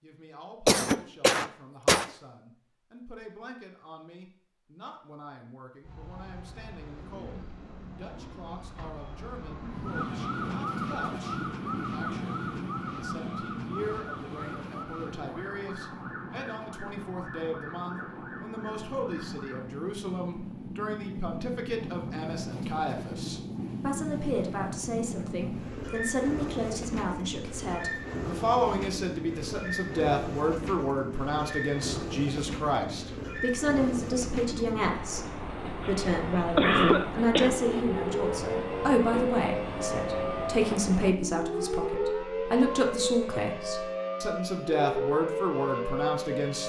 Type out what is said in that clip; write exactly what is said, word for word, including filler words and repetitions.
Give me all possible shelter from the hot sun, and put a blanket on me, not when I am working, but when I am standing in the cold. Dutch clocks are of German origin, not Dutch manufacture. In the seventeenth year of the reign of Emperor Tiberius, and on the twenty-fourth day of the month, in the most holy city of Jerusalem, during the pontificate of Annas and Caiaphas. Basil appeared about to say something, then suddenly closed his mouth and shook his head. The following is said to be the sentence of death, word for word, pronounced against Jesus Christ. Because I know he's a dissipated young ass, returned Raleigh, and I dare say you know it also. Oh, by the way, he said, taking some papers out of his pocket, I looked up the Saul case. Sentence of death, word for word, pronounced against